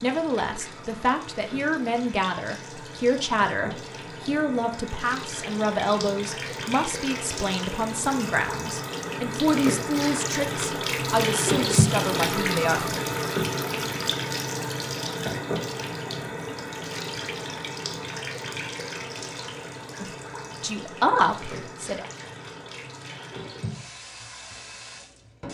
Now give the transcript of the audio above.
Nevertheless, the fact that here men gather, here chatter, here love to pass and rub elbows, must be explained upon some grounds, and for these fools' tricks, I will soon discover by whom they are. You up? Said